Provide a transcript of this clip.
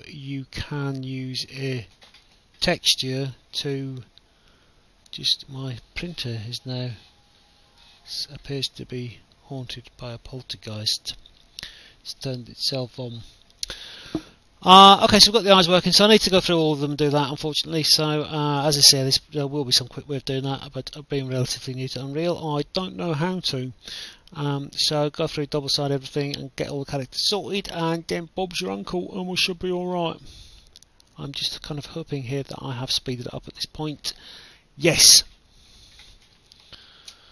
you can use a texture to my printer is now appears to be haunted by a poltergeist. It's turned itself on. Okay, so we've got the eyes working, so I need to go through all of them and do that, unfortunately. So as I say, there will be some quick way of doing that, but being relatively new to Unreal, I don't know how to. So go through, double side everything and get all the characters sorted, and then Bob's your uncle and we should be alright. I'm just kind of hoping here that I have speeded it up at this point. Yes!